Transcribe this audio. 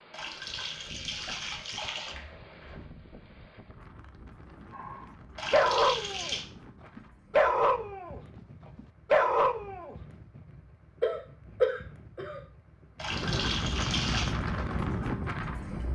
(no speech)